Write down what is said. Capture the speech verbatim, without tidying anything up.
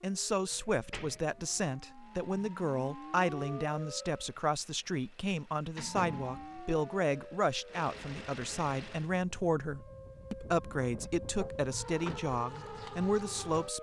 And so swift was that descent that when the girl, idling down the steps across the street, came onto the sidewalk, Bill Gregg rushed out from the other side and ran toward her. Upgrades it took at a steady jog, and where the slopes